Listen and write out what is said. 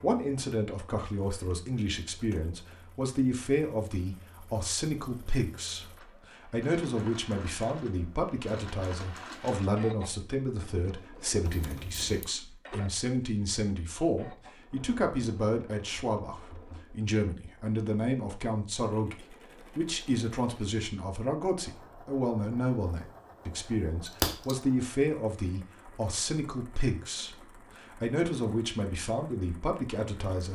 One incident of Cagliostro's English experience was the affair of the arsenical pigs, a notice of which may be found in the Public Advertiser of London of September the 3rd, 1786. In 1774, he took up his abode at Schwabach in Germany under the name of Count Zarogi, which is a transposition of Ragozzi, a well-known noble name. Experience was the affair of the arsenical pigs, a notice of which may be found in the Public Advertiser